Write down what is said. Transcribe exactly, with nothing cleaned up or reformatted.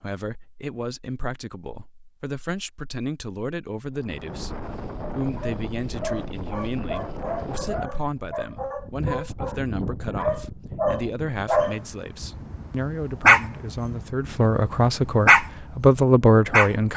However, it was impracticable, for the French, pretending to lord it over the natives, whom they began to treat inhumanly, were set upon by them, one half of their number cut off, and the other half made slaves. The scenario department is on the third floor across the court, above the laboratory and